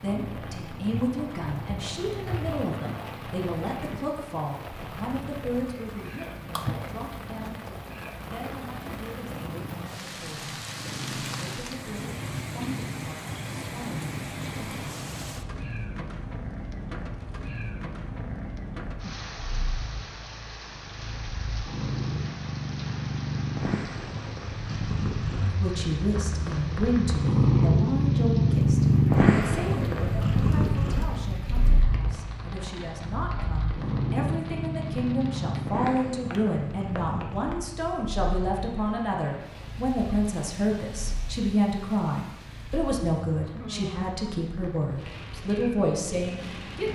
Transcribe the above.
Then take aim with your gun and shoot in the middle of them. They will let the cloak fall. One of the birds will be hit and will drop down. Then the other bird is able to which you whisked and bring to me the large old kist. And say to her that the high hotel shall come to pass, and if she does not come, everything in the kingdom shall fall into ruin, and not one stone shall be left upon another. When the princess heard this, she began to cry, but it was no good. She had to keep her word. Little voice saying,